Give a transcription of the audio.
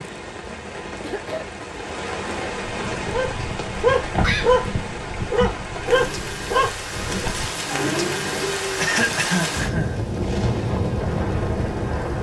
(no speech)